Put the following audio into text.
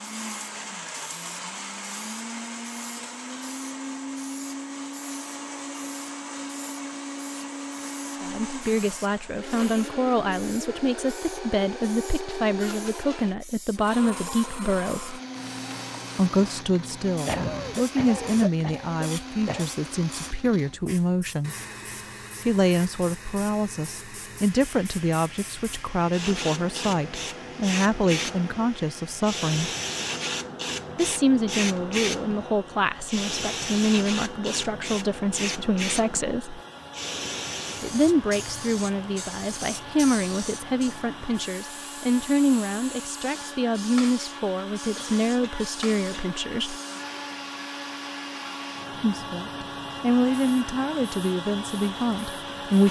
Birgus latro, found on coral islands, which makes a thick bed of the picked fibers of the coconut at the bottom of a deep burrow. Uncle stood still, looking his enemy in the eye with features that seemed superior to emotion. He lay in a sort of paralysis, indifferent to the objects which crowded before her sight, and happily unconscious of suffering. This seems a general rule in the whole class in respect to the many remarkable structural differences between the sexes. It then breaks through one of these eyes by hammering with its heavy front pincers, and turning round, extracts the albuminous fore with its narrow posterior pincers. He slept, and related entirely to the events of the hunt, in which